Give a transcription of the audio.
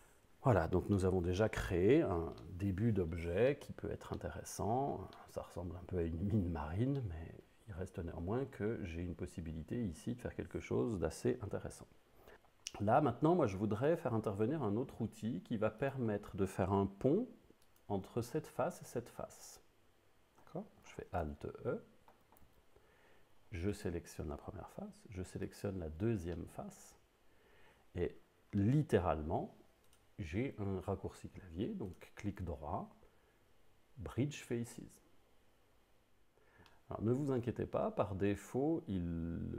Voilà, donc nous avons déjà créé un début d'objet qui peut être intéressant. Ça ressemble un peu à une mine marine, mais il reste néanmoins que j'ai une possibilité ici de faire quelque chose d'assez intéressant. Là, maintenant, moi, je voudrais faire intervenir un autre outil qui va permettre de faire un pont entre cette face et cette face. D'accord ? Je fais Alt-E. Je sélectionne la première face, je sélectionne la deuxième face, et littéralement, j'ai un raccourci clavier, donc clic droit, Bridge Faces. Alors ne vous inquiétez pas, par défaut, il